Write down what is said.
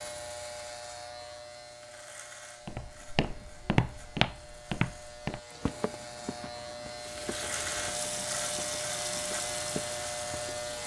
(no speech)